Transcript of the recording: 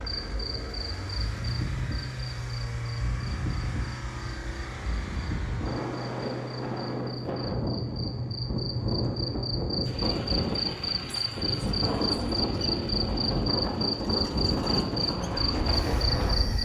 (no speech)